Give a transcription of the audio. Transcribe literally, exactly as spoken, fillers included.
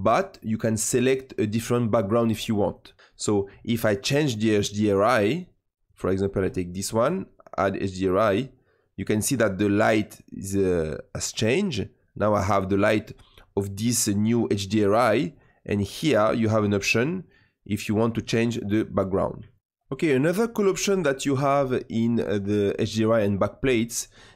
but you can select a different background if you want. So if I change the H D R I, for example, I take this one, add H D R I, you can see that the light is, uh, has changed. Now I have the light of this uh, new H D R I, and here you have an option if you want to change the background. Okay, another cool option that you have in uh, the H D R I and backplates